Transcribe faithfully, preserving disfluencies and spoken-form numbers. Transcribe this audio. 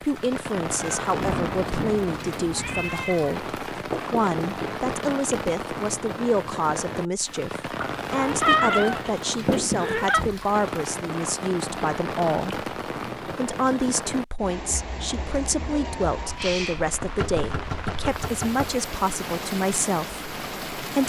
Two inferences, however, were plainly deduced from the whole. One, that Elizabeth was the real cause of the mischief, and the other that she herself had been barbarously misused by them all. And on these two points she principally dwelt during the rest of the day, kept as much as possible to myself, and